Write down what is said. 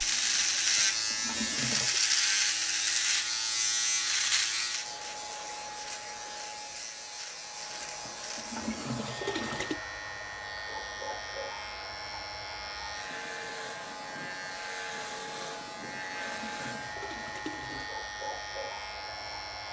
(no speech)